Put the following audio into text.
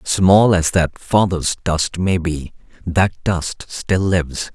Small as that father's dust may be, that dust still lives.